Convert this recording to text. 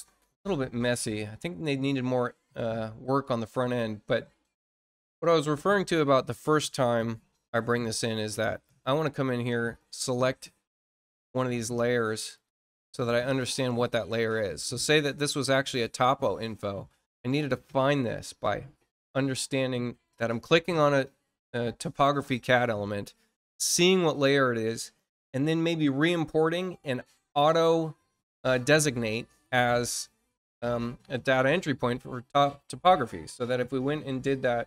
a little bit messy. I think they needed more work on the front end. But what I was referring to about the first time I bring this in is that I want to come in here, select one of these layers so that I understand what that layer is. So say that this was actually a topo info. I needed to find this by understanding that I'm clicking on a topography CAD element, seeing what layer it is, and then maybe re-importing and auto designate as a data entry point for topography, so that if we went and did that